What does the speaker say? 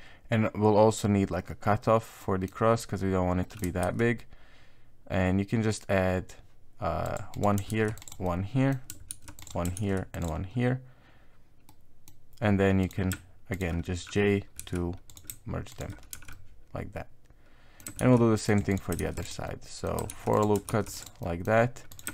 And we'll also need like a cutoff for the cross because we don't want it to be that big. And you can just add one here, one here, one here, and one here. And then you can, again, just J to merge them like that. And we'll do the same thing for the other side. So for loop cuts like that.